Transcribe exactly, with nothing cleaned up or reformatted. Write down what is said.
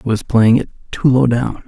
was playing it too low down.